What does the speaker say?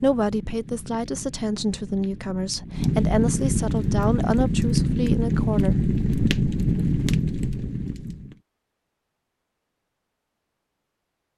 Nobody paid the slightest attention to the newcomers, and Annesley settled down unobtrusively in a corner.